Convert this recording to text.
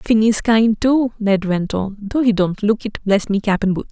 Finn is kind too, Ned went on, though he don't look it, bless me cap and boots.